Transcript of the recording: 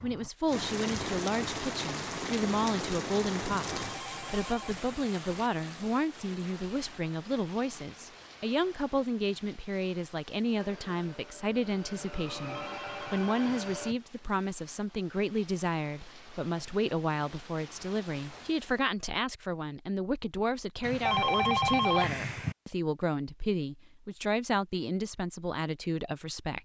When it was full she went into a large kitchen, threw them all into a golden pot. But above the bubbling of the water, Houarn seemed to hear the whispering of little voices. A young couple's engagement period is like any other time of excited anticipation, when one has received the promise of something greatly desired, but must wait a while before its delivery. She had forgotten to ask for one, and the wicked dwarfs had carried out her orders to the letter. Sympathy will grow into pity, which drives out the indispensable attitude of respect.